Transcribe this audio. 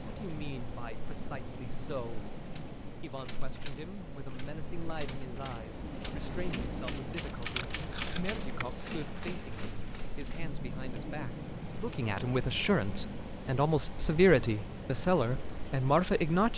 "What do you mean by precisely so?" Ivan questioned him, with a menacing light in his eyes, restraining himself with difficulty. Merdyakov stood facing him, his hands behind his back, looking at him with assurance and almost severity. The seller and Marfa Ignatyevna